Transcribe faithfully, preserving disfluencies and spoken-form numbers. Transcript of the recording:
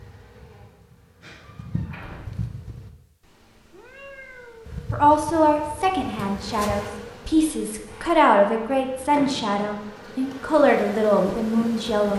For also are second-hand shadows, pieces cut out of a great sun shadow and colored a little with the moon's yellow.